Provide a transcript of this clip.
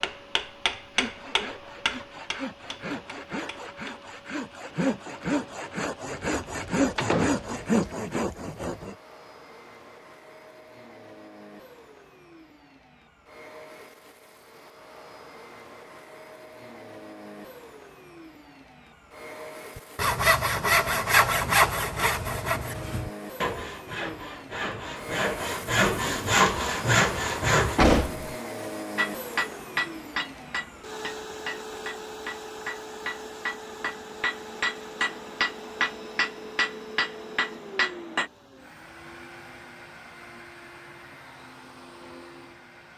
(no speech)